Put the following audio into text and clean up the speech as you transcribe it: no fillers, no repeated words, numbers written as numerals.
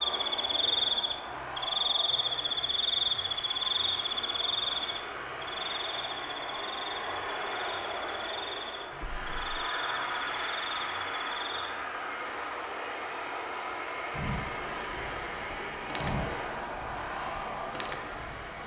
(no speech)